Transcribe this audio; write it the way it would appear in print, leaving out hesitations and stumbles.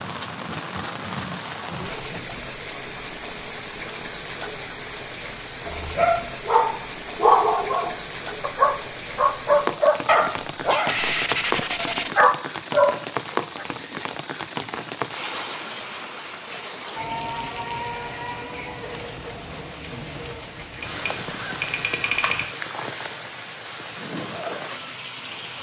(no speech)